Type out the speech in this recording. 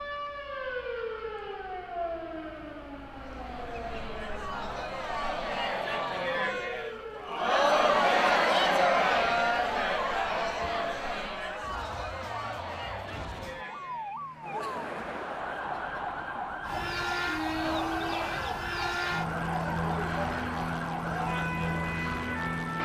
(no speech)